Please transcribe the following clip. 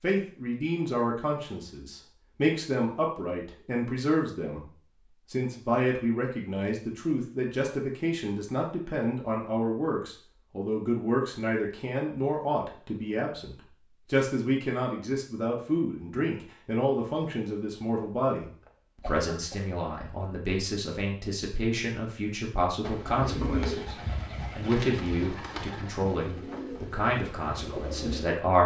Faith redeems our consciences, makes them upright, and preserves them, since by it we recognize the truth that justification does not depend on our works, although good works neither can nor ought to be absent, just as we cannot exist without food and drink and all the functions of this mortal body. Present stimuli on the basis of anticipation of future possible consequences, and with a view to controlling the kind of consequences that are